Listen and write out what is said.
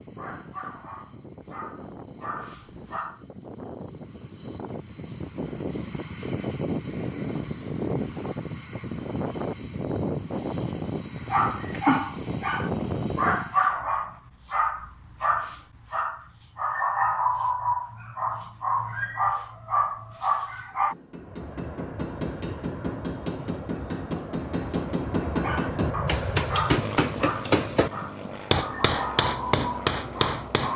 (no speech)